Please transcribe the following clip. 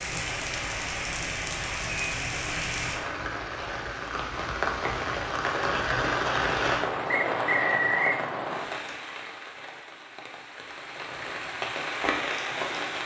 (no speech)